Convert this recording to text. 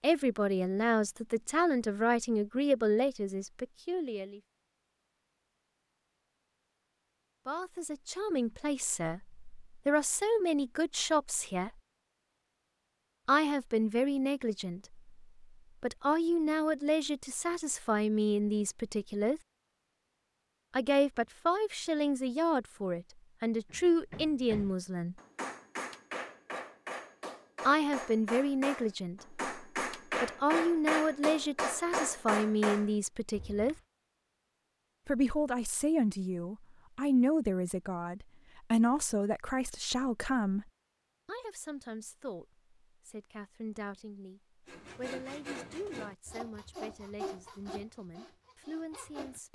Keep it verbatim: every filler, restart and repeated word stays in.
Everybody allows that the talent of writing agreeable letters is peculiarly. Bath is a charming place, sir. There are so many good shops here. I have been very negligent. But are you now at leisure to satisfy me in these particulars? I gave but five shillings a yard for it, and a true Indian muslin. I have been very negligent. But are you now at leisure to satisfy me in these particulars? For behold, I say unto you, I know there is a God, and also that Christ shall come. I have sometimes thought, said Catherine doubtingly, whether ladies do write so much better letters than gentlemen. Fluency and